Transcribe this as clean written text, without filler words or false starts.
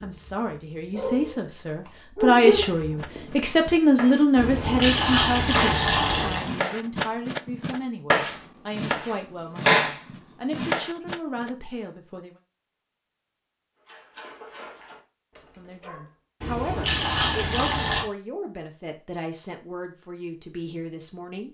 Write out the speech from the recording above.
"I'm sorry to hear you say so, sir; but I assure you, excepting those little nervous headaches and palpitations, when I am never entirely free from any work, I am quite well myself; and if the children were rather pale before they went from their journey. However, it wasn't for your benefit that I sent word for you to be here this morning.